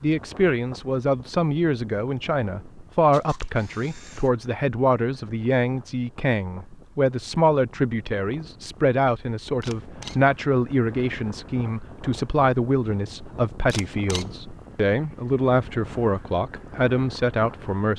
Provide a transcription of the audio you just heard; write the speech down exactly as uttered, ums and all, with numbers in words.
The experience was of some years ago in China, far up country, towards the headwaters of the Yangtze Kiang, where the smaller tributaries spread out in a sort of natural irrigation scheme to supply the wilderness of paddy fields. Today, a little after four o'clock, Adam set out for Mersa.